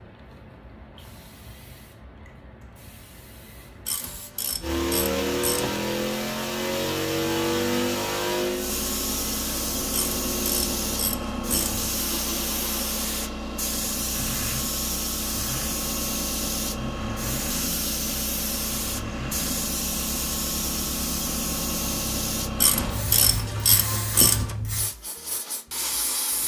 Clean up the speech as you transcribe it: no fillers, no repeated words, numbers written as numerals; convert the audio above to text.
(no speech)